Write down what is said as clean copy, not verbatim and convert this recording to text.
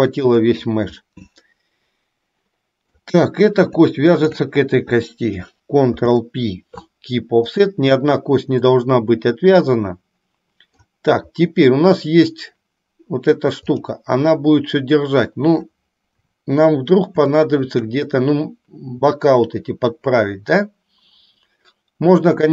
Хватило весь мэш. Так, эта кость вяжется к этой кости. Ctrl-P, Keep Offset. Ни одна кость не должна быть отвязана. Так, теперь у нас есть вот эта штука. Она будет все держать. Ну, нам вдруг понадобится где-то, ну, бока вот эти подправить, да? Можно, конечно,